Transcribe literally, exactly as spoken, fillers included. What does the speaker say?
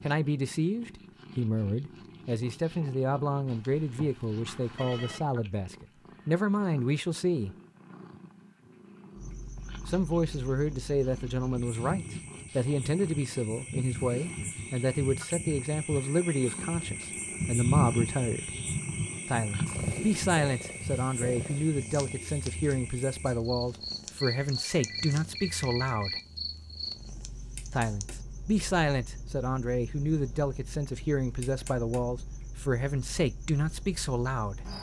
"Can I be deceived?" he murmured, as he stepped into the oblong and grated vehicle which they call the salad basket. "Never mind, we shall see." Some voices were heard to say that the gentleman was right, that he intended to be civil in his way, and that he would set the example of liberty of conscience, and the mob retired. "Silence. Be silent," said Andre, who knew the delicate sense of hearing possessed by the walls. "For heaven's sake, do not speak so loud." "Silence. Be silent," said Andre, who knew the delicate sense of hearing possessed by the walls. "For heaven's sake, do not speak so loud."